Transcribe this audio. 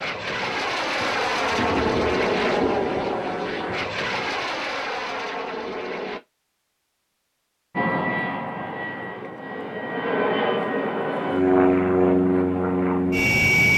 (no speech)